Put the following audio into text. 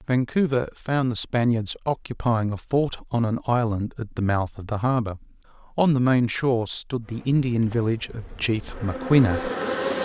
Vancouver found the Spaniards occupying a fort on an island at the mouth of the harbour. On the main shore stood the Indian village of Chief Maquinna.